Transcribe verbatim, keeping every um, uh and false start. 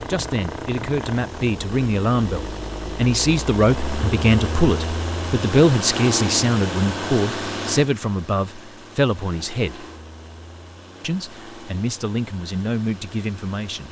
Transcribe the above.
Just then, it occurred to Map B to ring the alarm bell, and he seized the rope and began to pull it, but the bell had scarcely sounded when the cord, severed from above, fell upon his head. And Mister Lincoln was in no mood to give information.